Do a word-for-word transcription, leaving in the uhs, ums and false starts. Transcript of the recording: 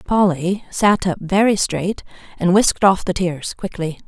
Polly sat up very straight and whisked off the tears quickly.